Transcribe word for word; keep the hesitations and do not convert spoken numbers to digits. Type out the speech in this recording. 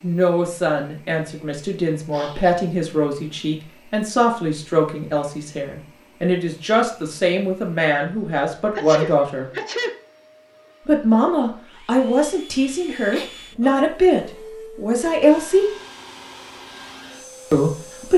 "No, son," answered Mister Dinsmore, patting his rosy cheek and softly stroking Elsie's hair. "And it is just the same with a man who has but one daughter." "But, Mama, I wasn't teasing her, not a bit. Was I, Elsie?" "But